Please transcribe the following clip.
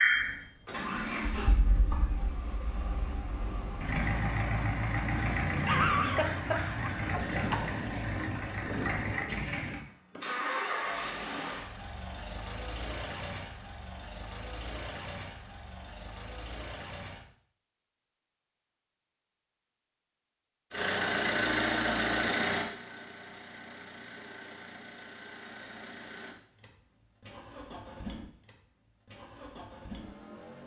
(no speech)